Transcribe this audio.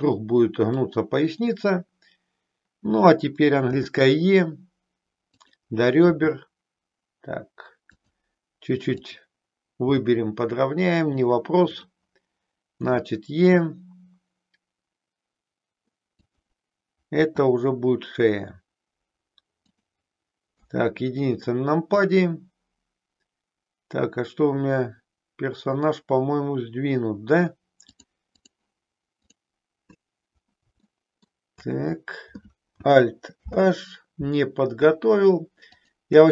вдруг будет гнуться поясница. Ну а теперь английская Е до ребер. Так, чуть-чуть выберем, подровняем, не вопрос. Значит, Е. Это уже будет шея. Так, единица на нампаде. Так, а что у меня? Персонаж, по-моему, сдвинут, да? Так, Alt-H не подготовил.